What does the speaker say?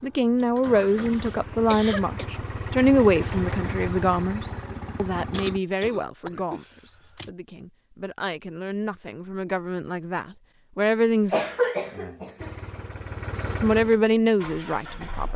The king now arose and took up the line of march, turning away from the country of the Garmers. "That may be very well for Garmers," said the king, "but I can learn nothing from a government like that, where everything's what everybody knows is right and proper.